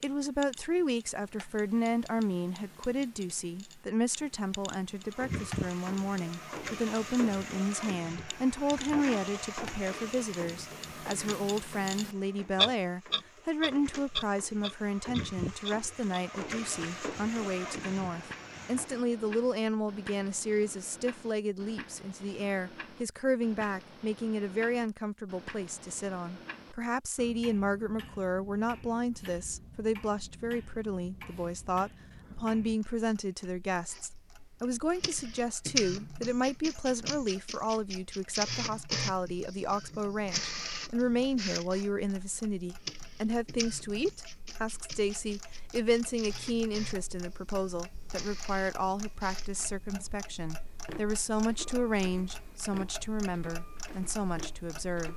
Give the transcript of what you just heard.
It was about 3 weeks after Ferdinand Armine had quitted Ducie that Mr. Temple entered the breakfast room one morning with an open note in his hand and told Henrietta to prepare for visitors, as her old friend, Lady Belair, had written to apprise him of her intention to rest the night at Ducie on her way to the north. Instantly, the little animal began a series of stiff-legged leaps into the air, his curving back making it a very uncomfortable place to sit on. Perhaps Sadie and Margaret McClure were not blind to this, for they blushed very prettily, the boys thought, upon being presented to their guests. I was going to suggest, too, that it might be a pleasant relief for all of you to accept the hospitality of the Oxbow Ranch and remain here while you are in the vicinity. "And have things to eat?" asked Stacy, evincing a keen interest in the proposal that required all her practiced circumspection. There was so much to arrange, so much to remember, and so much to observe.